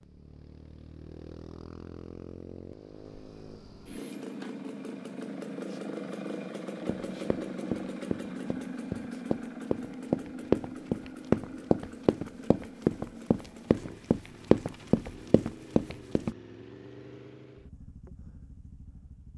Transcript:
(no speech)